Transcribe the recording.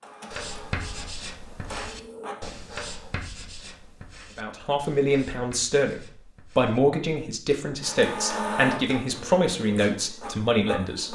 About £500,000 sterling by mortgaging his different estates and giving his promissory notes to moneylenders.